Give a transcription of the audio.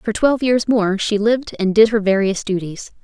For 12 years more, she lived and did her various duties.